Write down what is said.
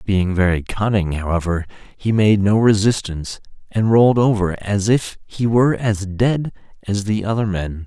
Being very cunning, however, he made no resistance and rolled over as if he were as dead as the other men.